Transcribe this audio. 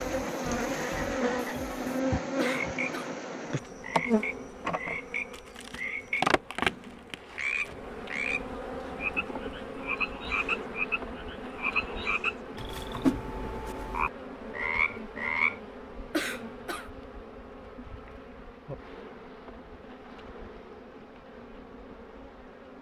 (no speech)